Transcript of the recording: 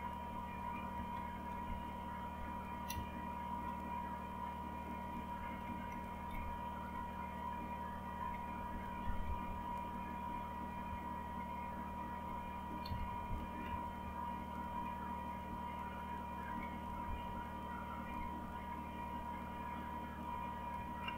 (no speech)